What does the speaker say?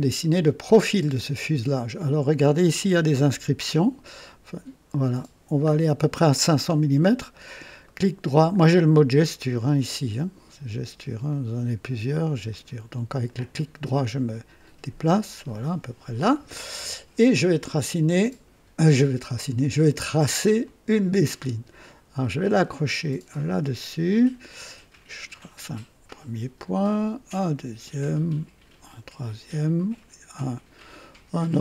dessiner le profil de ce fuselage. Alors regardez, ici il y a des inscriptions. Enfin, voilà, on va aller à peu près à 500 mm. Clic droit, moi j'ai le mode gesture hein, ici. Hein. Gesture, hein, vous en avez plusieurs gestures. Donc avec le clic droit, je me déplace, voilà, à peu près là. Et je vais tracer une B-spline. Alors je vais l'accrocher là-dessus. Je trace un premier point, un deuxième, un troisième, un autre.